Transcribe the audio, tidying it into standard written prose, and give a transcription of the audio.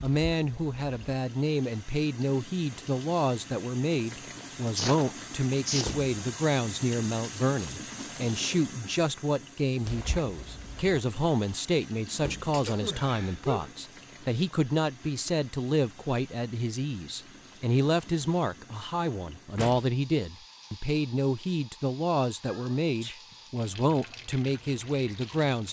A man who had a bad name and paid no heed to the laws that were made, was wont to make his way to the grounds near Mount Ver non, and shoot just what game he chose. Cares of home and state made such calls on his time and thoughts, that he could not be said to live quite at his ease, and he left his mark, a high one, on all that he did, and paid no heed to the laws that were made, was wont to make his way to the grounds